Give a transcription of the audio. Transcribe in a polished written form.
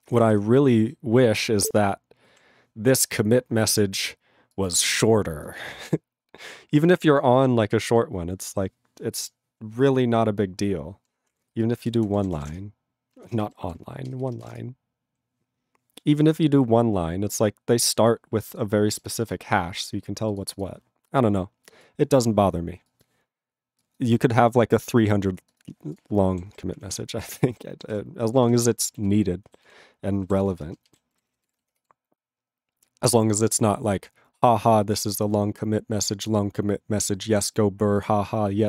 what I really wish is that this commit message was shorter. Even if you're on like a short one, it's really not a big deal. Even if you do one line, not online, one line. Even if you do one line, it's like they start with a very specific hash so you can tell what's what. I don't know. It doesn't bother me. You could have like a 300 long commit message, I think, as long as it's needed and relevant. As long as it's not like, haha, this is a long commit message, yes, go burr, haha, yeah,